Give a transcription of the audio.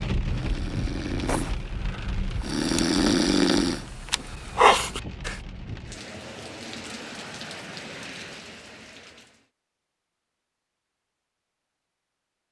(no speech)